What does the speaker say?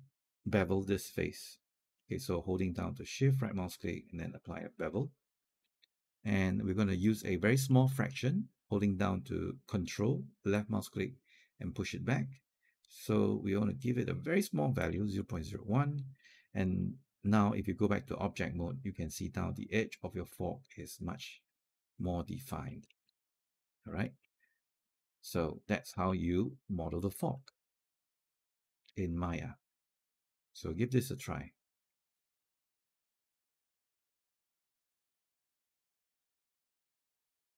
bevel this face. Okay, so holding down the shift, right mouse click, and then apply a bevel. And we're going to use a very small fraction, holding down to control, left mouse click, and push it back. So we want to give it a very small value, 0.01. And now if you go back to object mode, you can see now the edge of your fork is much more defined. All right. So that's how you model the fork in Maya. So give this a try.